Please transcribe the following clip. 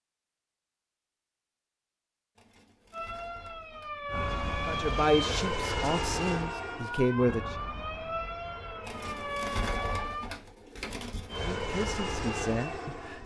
Got your buy sheep's oxen. He came with it. Kisses, he said.